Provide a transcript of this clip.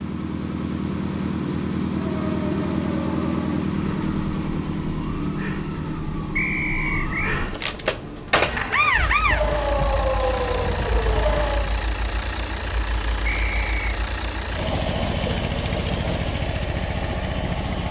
(no speech)